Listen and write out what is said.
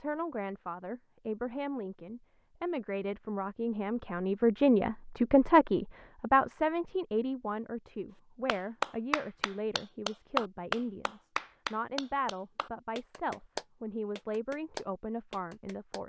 maternal grandfather, Abraham Lincoln, emigrated from Rockingham County, Virginia, to Kentucky about 1781 or 2, where, a year or 2 later, he was killed by Indians, not in battle, but by stealth, when he was laboring to open a farm in the forest.